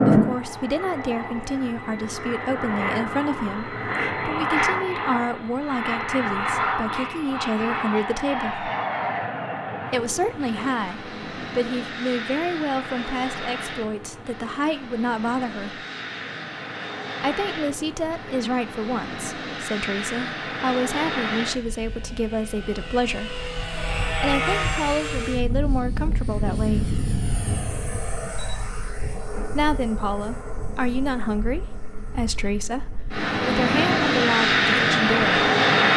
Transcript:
Of course, we did not dare continue our dispute openly in front of him, but we continued our warlike activities by kicking each other under the table. It was certainly high, but he knew very well from past exploits that the height would not bother her. "I think Lucita is right for once," said Teresa, always happy when she was able to give us a bit of pleasure. "And I think Paula will be a little more comfortable that way." "Now then, Paula, are you not hungry?" asked Teresa, with her hand on the lock of the kitchen door.